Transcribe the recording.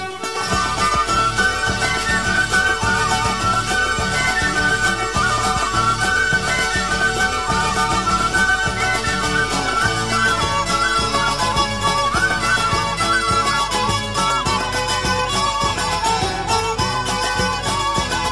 (no speech)